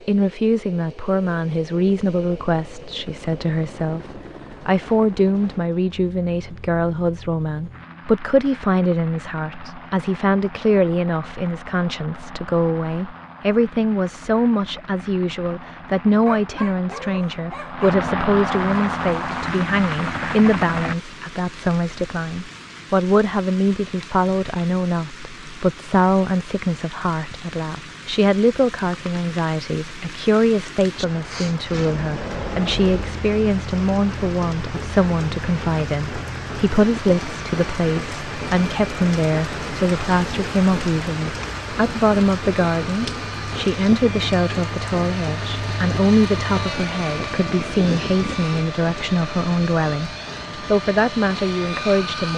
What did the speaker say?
"In refusing that poor man his reasonable request," she said to herself, "I foredoomed my rejuvenated girlhood's romance." But could he find it in his heart, as he found it clearly enough in his conscience, to go away? Everything was so much as usual that no itinerant stranger would have supposed a woman's fate to be hanging in the balance at that summer's decline. What would have immediately followed I know not, but sorrow and sickness of heart at last. She had little carking anxieties, a curious faithfulness seemed to rule her, and she experienced a mournful want of someone to confide in. He put his lips to the place, and kept them there till the plaster came up easily. At the bottom of the garden, she entered the shelter of the tall hedge, and only the top of her head could be seen hastening in the direction of her own dwelling, though for that matter you encouraged him